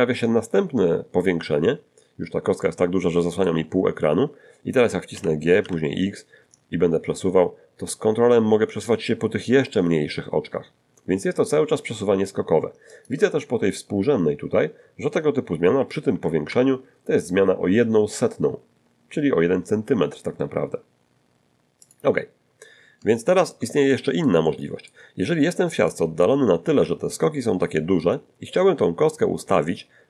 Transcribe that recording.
Pojawia się następne powiększenie. Już ta kostka jest tak duża, że zasłania mi pół ekranu. I teraz jak wcisnę G, później X i będę przesuwał, to z kontrolem mogę przesuwać się po tych jeszcze mniejszych oczkach. Więc jest to cały czas przesuwanie skokowe. Widzę też po tej współrzędnej tutaj, że tego typu zmiana przy tym powiększeniu to jest zmiana o 1/100, czyli o 1 cm tak naprawdę. Ok. Więc teraz istnieje jeszcze inna możliwość. Jeżeli jestem w siatce oddalony na tyle, że te skoki są takie duże i chciałbym tą kostkę ustawić